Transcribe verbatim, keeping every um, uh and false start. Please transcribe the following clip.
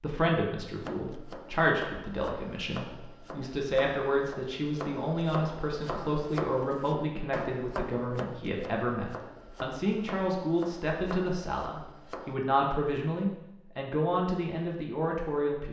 The friend of Mister Fool, charged with the delicate mission, used to say afterwards that she was the only honest person closely or remotely connected with the government he had ever met. On seeing Charles Gould step into the sala, he would nod provisionally and go on to the end of the oratorial